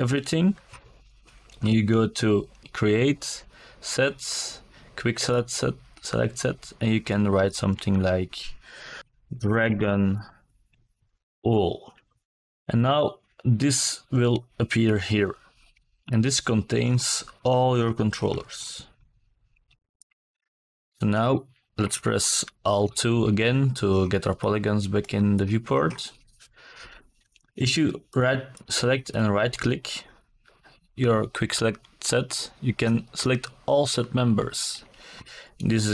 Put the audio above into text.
everything. You go to create sets, quick select set, and you can write something like dragon all. And now this will appear here, and this contains all your controllers. So now let's press Alt2 again to get our polygons back in the viewport. If you select and right click your quick select set, you can select all set members. This is